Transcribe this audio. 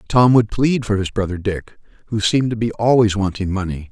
Tom would plead for his brother Dick, who seemed to be always wanting money,